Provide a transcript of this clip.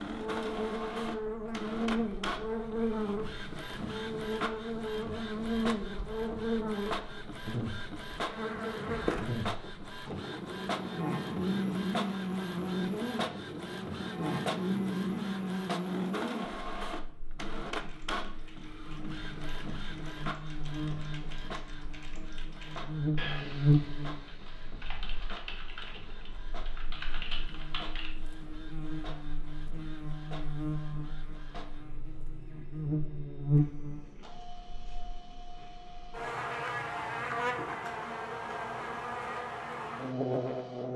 (no speech)